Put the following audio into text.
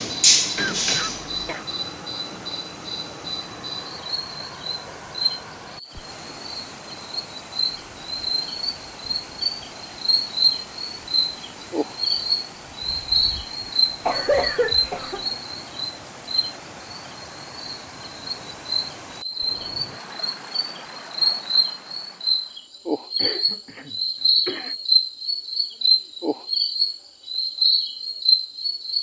Oh, oh, oh.